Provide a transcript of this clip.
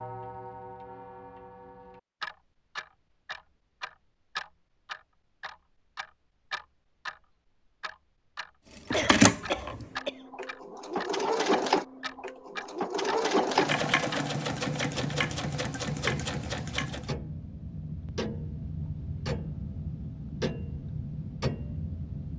(no speech)